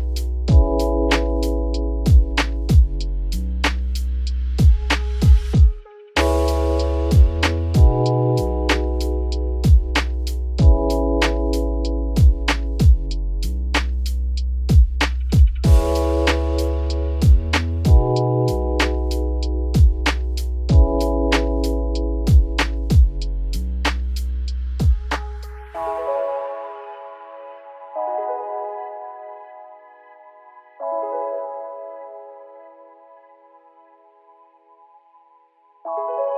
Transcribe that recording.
(no speech)